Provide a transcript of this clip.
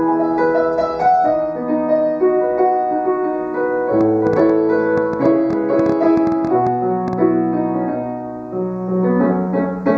(no speech)